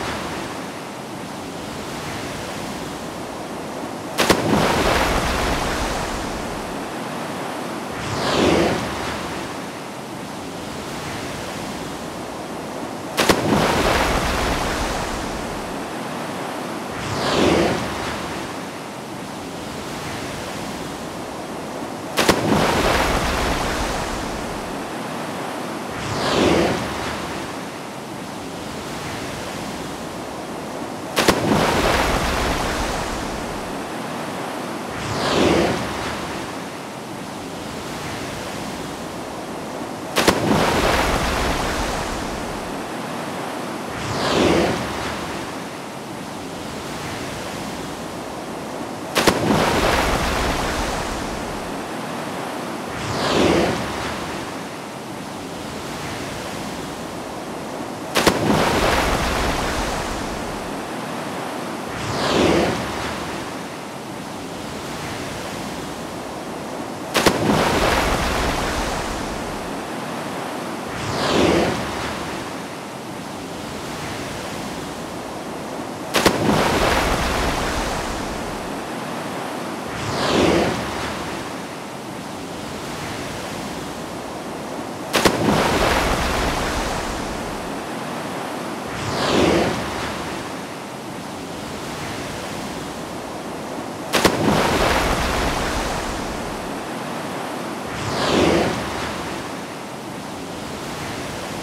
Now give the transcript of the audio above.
(no speech)